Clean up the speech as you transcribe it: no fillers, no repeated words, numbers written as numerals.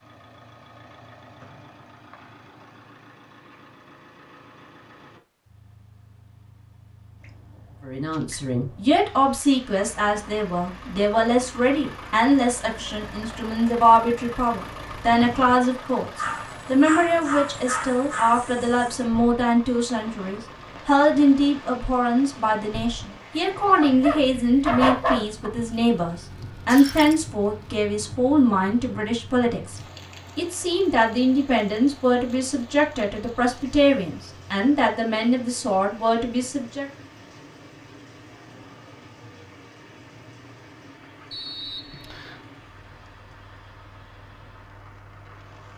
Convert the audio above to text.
In answering. Yet obsequious as they were less ready and less efficient instruments of arbitrary power than a class of courts, the memory of which is still, after the lapse of more than 2 centuries, held in deep abhorrence by the nation. He accordingly hastened to make peace with his neighbours, and thenceforth gave his whole mind to British politics. It seemed that the independents were to be subjected to the Presbyterians, and that the men of the sword were to be subjected.